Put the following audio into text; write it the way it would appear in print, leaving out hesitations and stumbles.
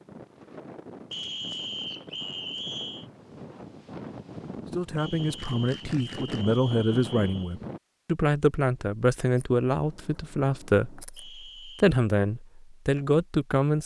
Still tapping his prominent teeth with the metal head of his riding whip, replied the planter, bursting into a loud fit of laughter. "Tell him then. Tell God to come and